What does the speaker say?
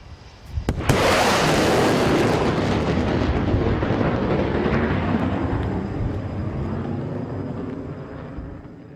(no speech)